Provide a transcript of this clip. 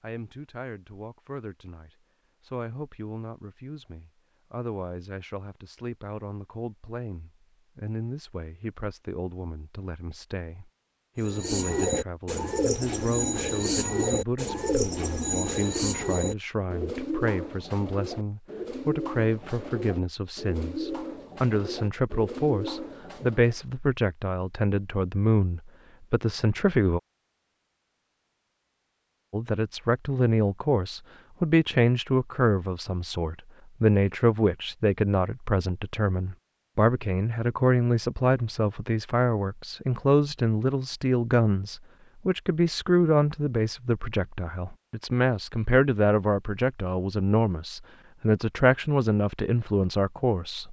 I am too tired to walk further to night, so I hope you will not refuse me, otherwise I shall have to sleep out on the cold plain." And in this way he pressed the old woman to let him stay. He was a belated traveler, and his robe showed that he was a Buddhist pilgrim walking from shrine to shrine to pray for some blessing or to crave for forgiveness of sins. Under the centripetal force, the base of the projectile tended toward the moon, but the centrifugal that its rectilineal course would be changed to a curve of some sort, the nature of which they could not at present determine. Barbicane had accordingly supplied himself with these fireworks, enclosed in little steel guns, which could be screwed on to the base of the projectile. Its mass compared to that of our projectile was enormous, and its attraction was enough to influence our course.